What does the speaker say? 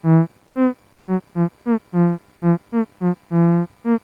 (no speech)